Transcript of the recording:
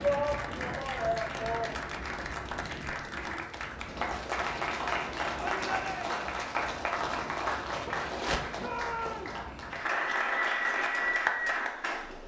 (no speech)